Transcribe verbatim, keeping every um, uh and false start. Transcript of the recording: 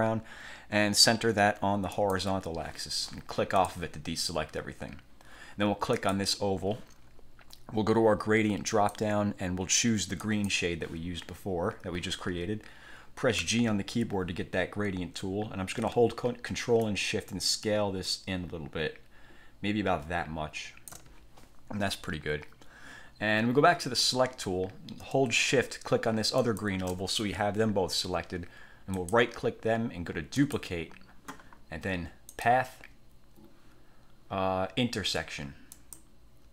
around and center that on the horizontal axis. And click off of it to deselect everything. Then we'll click on this oval. We'll go to our gradient drop down and we'll choose the green shade that we used before, that we just created. Press G on the keyboard to get that gradient tool, and I'm just going to hold Control and Shift and scale this in a little bit, maybe about that much, and that's pretty good. And we go back to the Select tool, hold Shift, click on this other green oval so we have them both selected, and we'll right click them and go to Duplicate, and then Path, uh, Intersection.